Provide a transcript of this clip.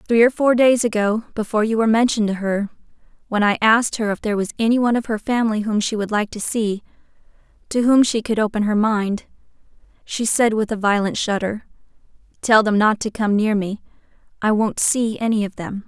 3 or 4 days ago, before you were mentioned to her, when I asked her if there was anyone of her family whom she would like to see, to whom she could open her mind, she said with a violent shudder, 'Tell them not to come near me. I won't see any of them.'